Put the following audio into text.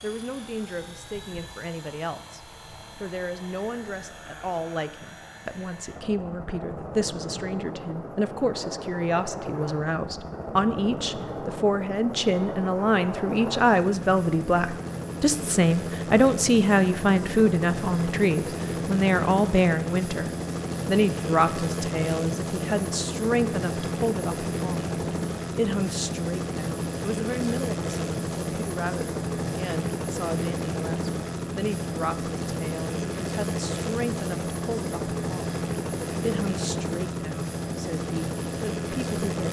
There was no danger of mistaking him for anybody else, for there is no one dressed at all like him. At once it came over Peter that this was a stranger to him, and of course his curiosity was aroused. On each, the forehead, chin, and a line through each eye was velvety black. Just the same, I don't see how you find food enough on the trees, when they are all bare in winter. Then he dropped his tail as if he hadn't strength enough to hold it off the wall. It hung straight down. It was the very middle of the summer before Peter Rabbit again saw a dandy grass. Then he dropped his tail as if he hadn't strength enough to hold it off the wall. It hung straight down, said he, for the people who